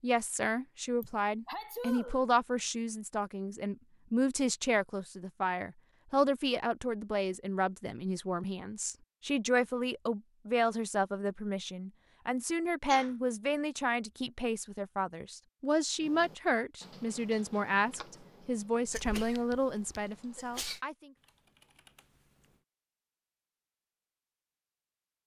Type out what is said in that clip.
"Yes, sir," she replied, and he pulled off her shoes and stockings and moved his chair close to the fire, held her feet out toward the blaze, and rubbed them in his warm hands. She joyfully availed herself of the permission, and soon her pen was vainly trying to keep pace with her father's. "Was she much hurt?" Mr. Dinsmore asked, his voice trembling a little in spite of himself. "I think